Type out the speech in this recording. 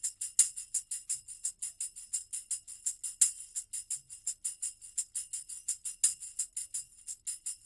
(no speech)